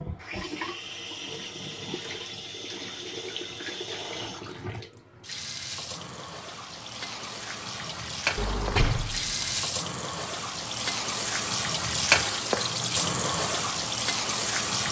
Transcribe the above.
(no speech)